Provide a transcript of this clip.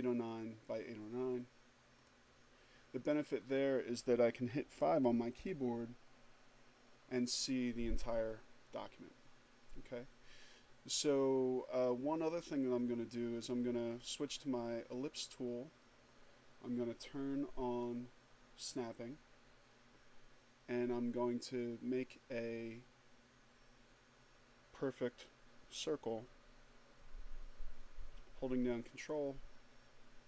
809 by 809. The benefit there is that I can hit 5 on my keyboard and see the entire document. Okay. So one other thing that I'm going to do is I'm going to switch to my ellipse tool. I'm going to turn on snapping, and I'm going to make a perfect circle, holding down Control